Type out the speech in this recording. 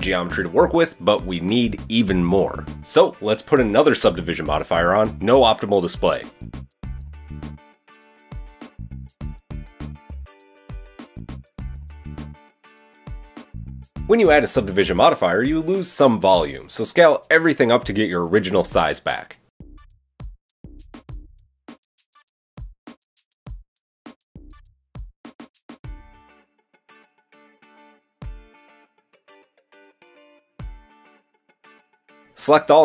geometry to work with, but we need even more. So let's put another subdivision modifier on, no optimal display. When you add a subdivision modifier, you lose some volume, so scale everything up to get your original size back. Select all